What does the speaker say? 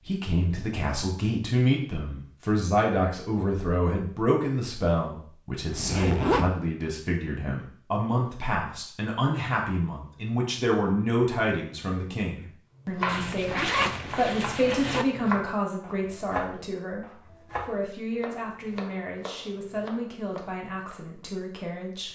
He came to the castle gate to meet them, for Zidoc's overthrow had broken the spell which had so hardly disfigured him. A month passed, an unhappy month, in which there were no tidings from the king. Her namesake, but was fated to become a cause of great sorrow to her, for a few years after the marriage she was suddenly killed by an accident to her carriage.